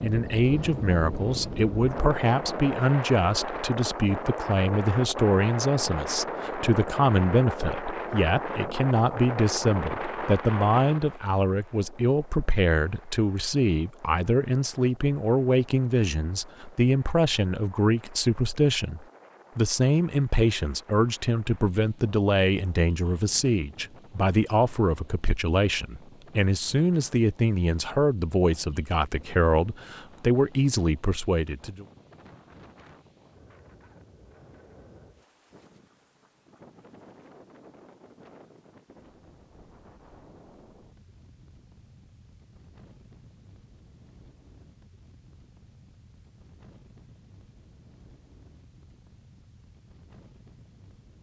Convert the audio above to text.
In an age of miracles, it would perhaps be unjust to dispute the claim of the historian Zosimus to the common benefit. Yet it cannot be dissembled that the mind of Alaric was ill prepared to receive, either in sleeping or waking visions, the impression of Greek superstition. The same impatience urged him to prevent the delay and danger of a siege by the offer of a capitulation. And as soon as the Athenians heard the voice of the Gothic herald, they were easily persuaded to do.